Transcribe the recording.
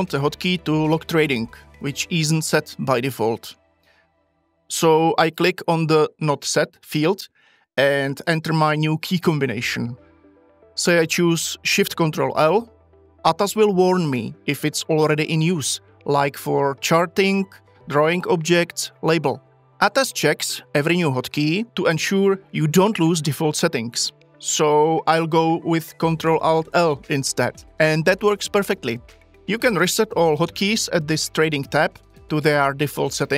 the hotkey to lock trading, which isn't set by default. So I click on the Not Set field and enter my new key combination. Say I choose Shift-Ctrl-L, ATAS will warn me if it's already in use, like for charting, drawing objects, label. ATAS checks every new hotkey to ensure you don't lose default settings. So I'll go with Ctrl-Alt-L instead, and that works perfectly. You can reset all hotkeys at this trading tab to their default settings.